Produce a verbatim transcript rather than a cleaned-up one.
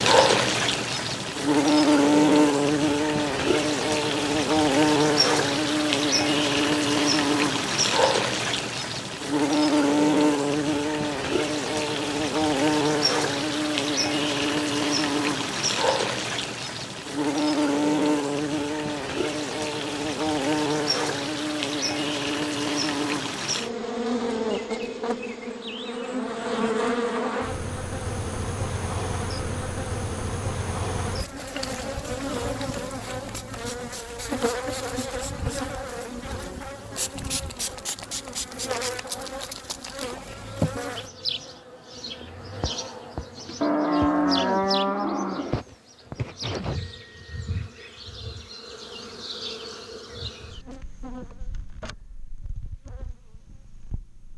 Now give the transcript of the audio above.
(no speech)